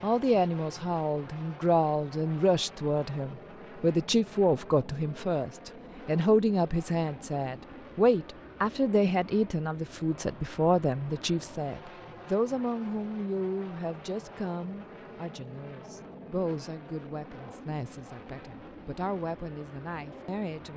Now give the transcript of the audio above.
All the animals howled and growled and rushed toward him, but the Chief Wolf got to him first, and holding up his hand said, "Wait!" After they had eaten of the food set before them, the Chief said, "Those among whom you have just come are generous. Bows are good weapons, lances are better, but our weapon is the knife. Marry it